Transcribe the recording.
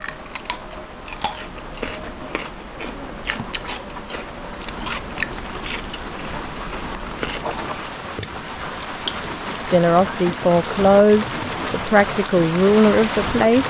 Its generosity for clothes, the practical ruler of the place,